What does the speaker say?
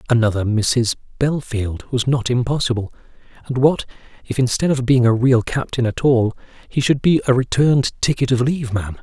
Another Mrs. Belfield was not impossible, and what if instead of being a real captain at all, he should be a returned ticket-of-leave man?